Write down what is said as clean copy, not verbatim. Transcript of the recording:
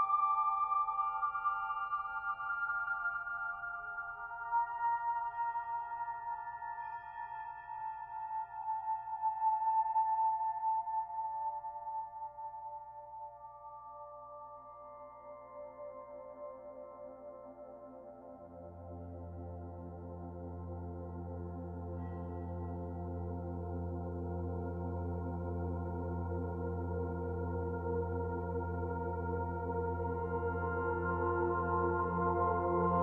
(no speech)